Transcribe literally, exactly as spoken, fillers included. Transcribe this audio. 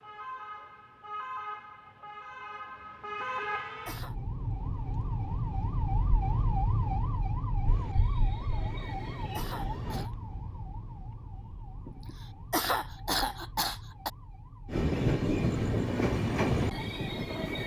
(no speech)